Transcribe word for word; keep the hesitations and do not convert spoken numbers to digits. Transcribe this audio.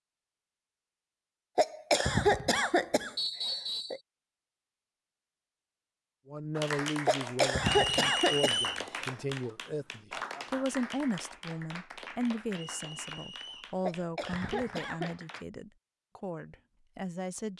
One never loses one. Continue earthly. He was an honest woman and very sensible, although completely uneducated. Cord, as I said